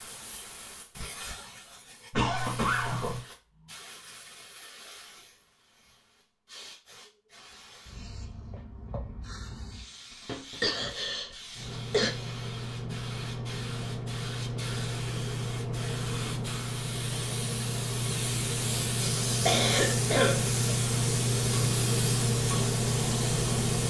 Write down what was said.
(no speech)